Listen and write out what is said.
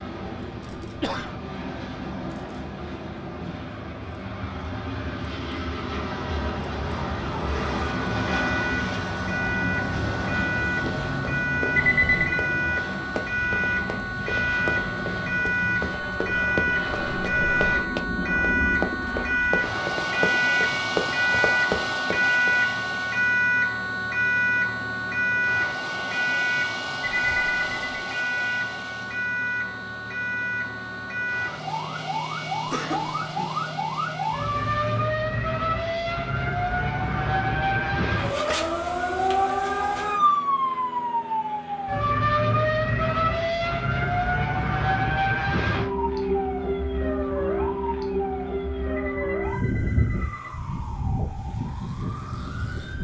(no speech)